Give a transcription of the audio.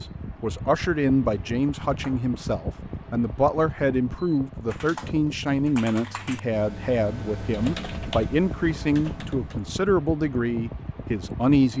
was ushered in by James Hutching himself, and the butler had improved the 13 shining minutes he had with him by increasing to a considerable degree his uneasy